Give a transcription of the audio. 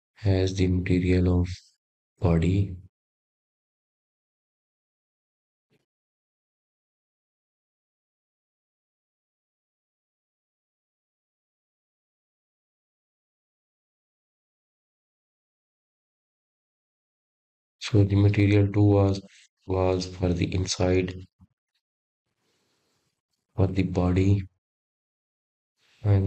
has the material of body, so the material too was for the inside for the body and